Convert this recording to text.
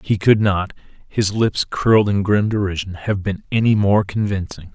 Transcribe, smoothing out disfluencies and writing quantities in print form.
He could not, his lips curled in grim derision, have been any more convincing.